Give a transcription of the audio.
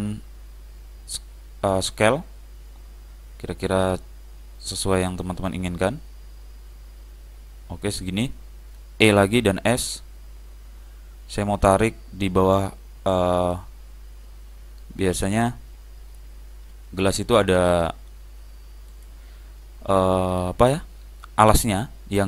scale kira-kira sesuai yang teman-teman inginkan. Oke, segini. E lagi dan S. Saya mau tarik di bawah. Biasanya gelas itu ada alasnya yang